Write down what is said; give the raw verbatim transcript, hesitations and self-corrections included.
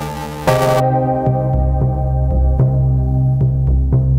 (no speech)